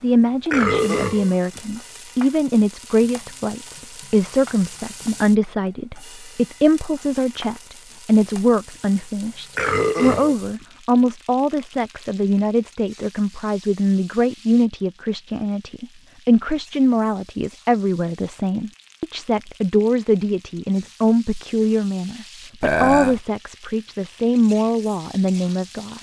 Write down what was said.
The imagination of the American, even in its greatest flights, is circumspect and undecided. Its impulses are checked, and its works unfinished. Moreover, almost all the sects of the United States are comprised within the great unity of Christianity, and Christian morality is everywhere the same. Each sect adores the deity in its own peculiar manner, but all the sects preach the same moral law in the name of God.